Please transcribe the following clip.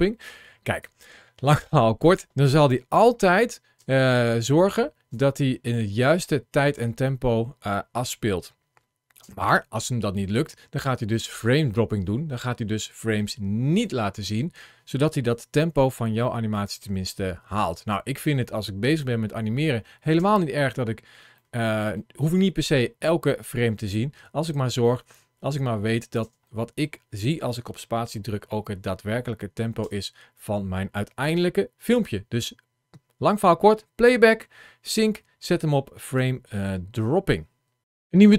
shopping. Kijk, lang verhaal kort, dan zal hij altijd zorgen dat hij in het juiste tijd en tempo afspeelt. Maar als hem dat niet lukt, dan gaat hij dus frame dropping doen. Dan gaat hij dus frames niet laten zien, zodat hij dat tempo van jouw animatie tenminste haalt. Nou, ik vind het als ik bezig ben met animeren helemaal niet erg dat ik, hoef ik niet per se elke frame te zien. Als ik maar weet dat wat ik zie als ik op spatie druk ook het daadwerkelijke tempo is van mijn uiteindelijke filmpje. Dus lang verhaal kort, playback, sync, zet hem op frame dropping. Een nieuwe